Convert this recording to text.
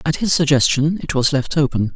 At his suggestion, it was left open.